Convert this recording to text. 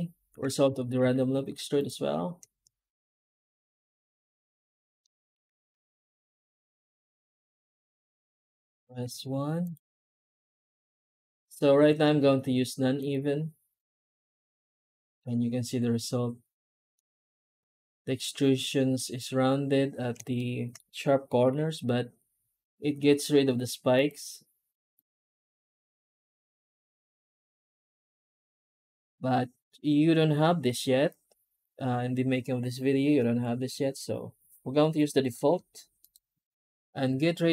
result of the random loop extrude as well. Press 1. So right now I'm going to use non-even, and you can see the result. The extrusions is rounded at the sharp corners, but it gets rid of the spikes. But you don't have this yet. In the making of this video, you don't have this yet, so we're going to use the default and get rid